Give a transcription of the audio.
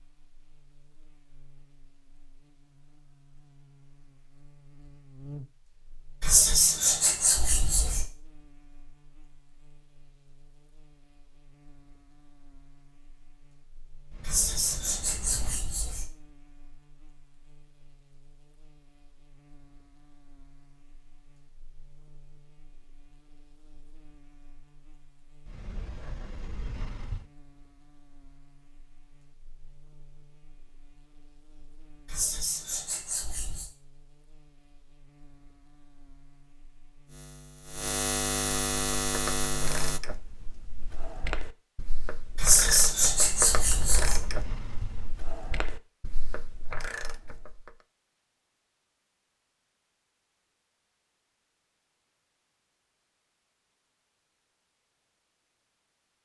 (no speech)